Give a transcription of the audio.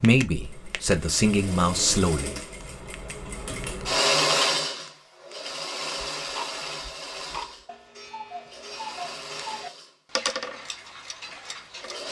"Maybe," said the Singing Mouse slowly.